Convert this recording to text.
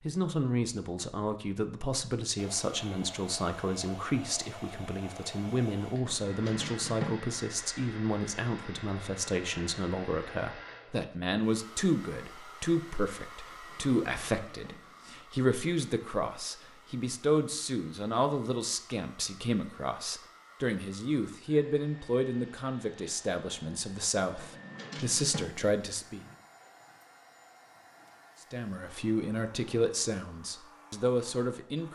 It is not unreasonable to argue that the possibility of such a menstrual cycle is increased if we can believe that in women also the menstrual cycle persists even when its outward manifestations no longer occur. That man was too good, too perfect, too affected. He refused the cross. He bestowed sous on all the little scamps he came across. During his youth, he had been employed in the convict establishments of the South. His sister tried to speak, stammer a few inarticulate sounds, as though a sort of